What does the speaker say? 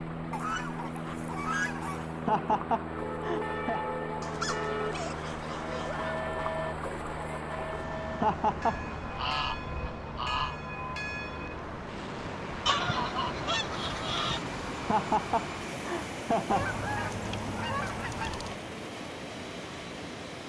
(no speech)